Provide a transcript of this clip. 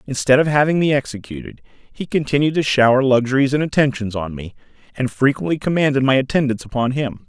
Instead of having me executed, he continued to shower luxuries and attentions on me, and frequently commanded my attendance upon him.